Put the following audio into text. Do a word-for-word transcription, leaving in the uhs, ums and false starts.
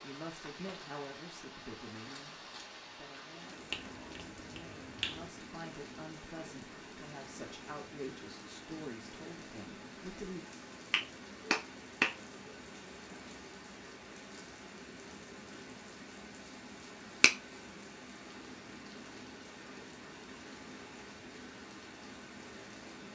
You must admit, however, said the Bibliomaniac, that I must find it unpleasant to have such outrageous stories told of him. What do we...